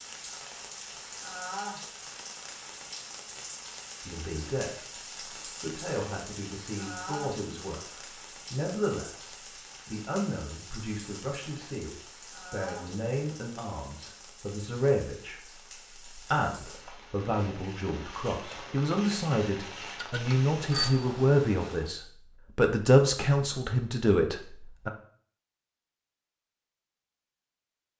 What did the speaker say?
In being deaf, the tale had to be received for what it was worth. Nevertheless, the unknown produced a Russian seal bearing the name and arms of the Tsarevich and a valuable jewelled cross. He was undecided and knew not if he were worthy of this, but the doves counselled him to do it.